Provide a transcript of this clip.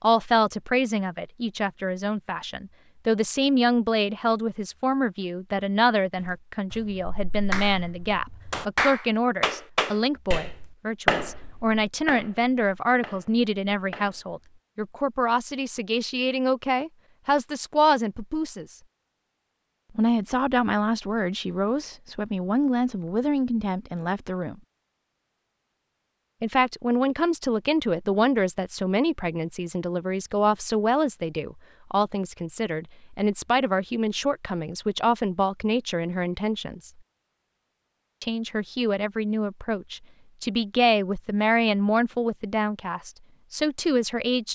All fell to praising of it, each after his own fashion, though the same young blade held with his former view that another than her conjugal had been the man in the gap, a clerk in orders, a link boy, virtuous, or an itinerant vendor of articles needed in every household. Your corporosity satiating okay? How's the squaws and papooses? When I had sobbed out my last word, she rose, swept me one glance of withering contempt, and left the room. In fact, when one comes to look into it, the wonder is that so many pregnancies and deliveries go off so well as they do, all things considered, and in spite of our human shortcomings, which often balk nature in her intentions. Change her hue at every new approach, to be gay with the merry and mournful with the downcast, so too is her age